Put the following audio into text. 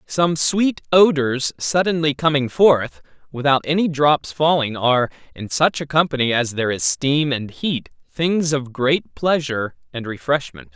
Some sweet odors suddenly coming forth, without any drops falling, are, in such a company as there is steam and heat, things of great pleasure and refreshment.